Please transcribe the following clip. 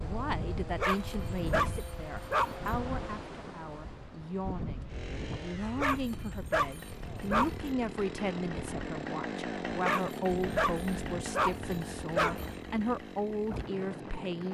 Why did that ancient lady sit there, hour after hour, yawning, longing for her bed, looking every 10 minutes at her watch, while her old bones were stiff and sore, and her old ears pained